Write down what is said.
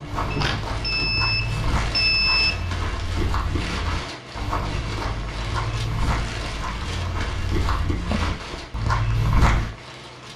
(no speech)